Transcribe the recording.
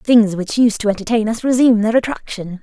Things which used to entertain us resume their attraction.